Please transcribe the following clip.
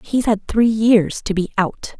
He's had 3 years to be out.